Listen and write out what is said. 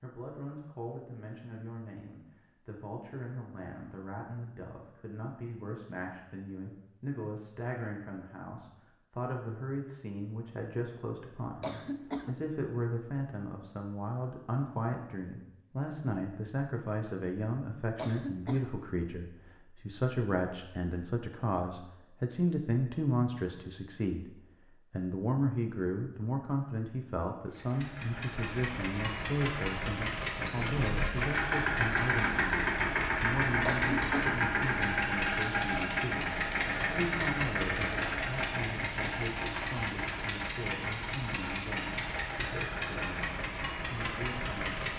Her blood runs cold at the mention of your name. The vulture and the lamb, the rat and the dove, could not be worse matched than you and Nicholas, staggering from the house, thought of the hurried scene which had just closed upon him, as if it were the phantom of some wild, unquiet dream. Last night the sacrifice of a young, affectionate, and beautiful creature to such a wretch and in such a cause had seemed a thing too monstrous to succeed, and the warmer he grew, the more confident he felt that some interposition must save her from it, although the restless and ardent beauty, more than anything that could impede him from the first meeting city, always told Mother that that night her hope was strongest and the spirit more keenly enjoying the first of the romance, and the dear promise of